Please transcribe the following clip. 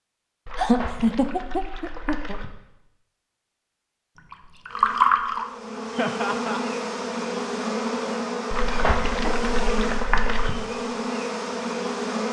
(no speech)